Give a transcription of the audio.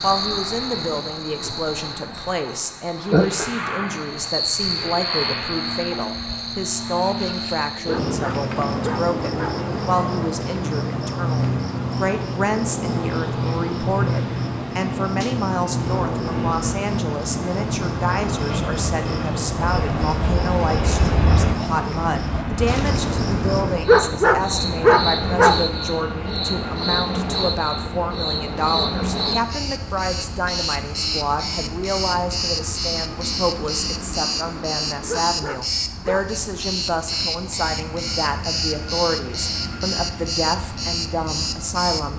While he was in the building, the explosion took place, and he received injuries that seemed likely to prove fatal, his skull being fractured and several bones broken, while he was injured internally. Great rents in the earth were reported, and for many miles north from Los Angeles, miniature geysers are said to have spouted volcano-like streams of hot mud. The damage to the buildings is estimated by President Jordan to amount to about $4 million. Captain McBride's dynamiting squad had realized that a stand was hopeless except on Van Ness Avenue, their decision thus coinciding with that of the authorities. Of the deaf and dumb asylum